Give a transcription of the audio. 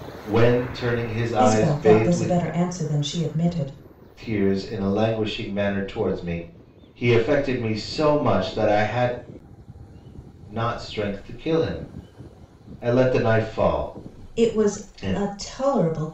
When, turning his eyes, Isabel thought this a better answer than she admitted. Tears in a languishing manner towards me, he affected me so much that I had not strength to kill him. I let the knife fall. It was a tolerable